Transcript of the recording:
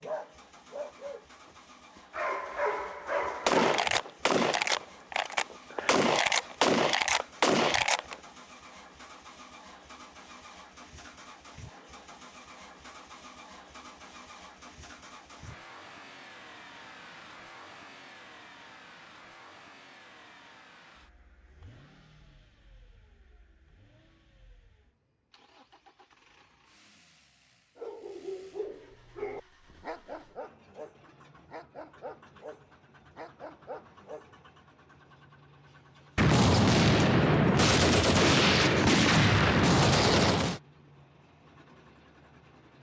(no speech)